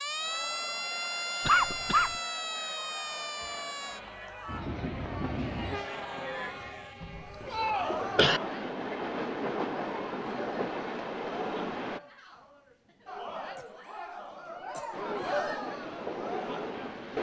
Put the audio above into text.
(no speech)